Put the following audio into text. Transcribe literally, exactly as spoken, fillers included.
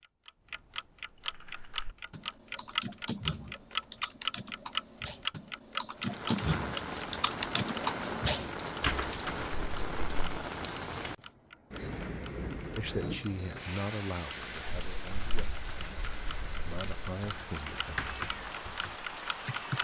That she had not allowed me to have her own way by the high finger.